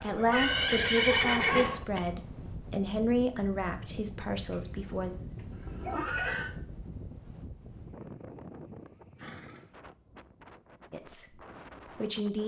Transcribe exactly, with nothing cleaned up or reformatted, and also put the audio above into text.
At last the tablecloth was spread, and Henry unwrapped his parcels before it, which indeed